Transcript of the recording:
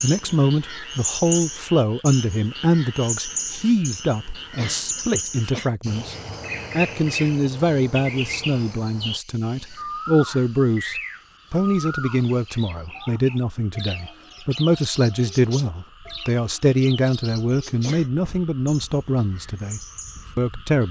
The next moment the whole floe under him and the dogs heaved up and split into fragments. Atkinson is very bad with snow blindness tonight, also Bruce. Ponies are to begin work tomorrow. They did nothing today, but the motor sledges did well. They are steadying down to their work and made nothing but non-stop runs today. Worked terribly.